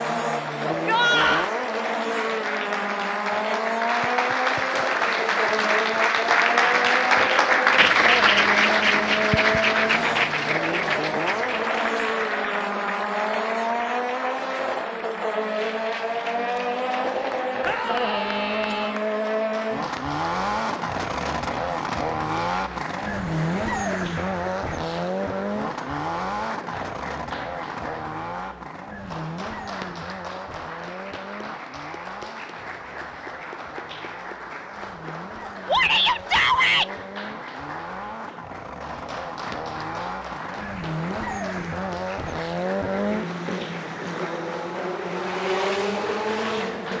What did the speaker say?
(no speech)